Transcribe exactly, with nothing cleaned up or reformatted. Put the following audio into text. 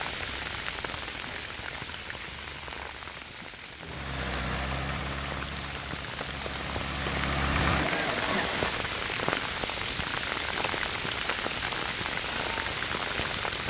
(no speech)